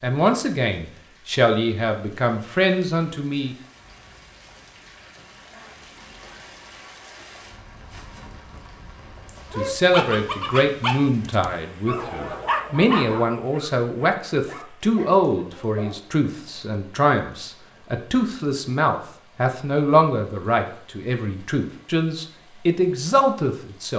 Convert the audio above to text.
And once again shall ye have become friends unto me, to celebrate the great noontide with you. Many a one also waxeth too old for his truths and triumphs. A toothless mouth hath no longer the right to every truth. It exalteth itself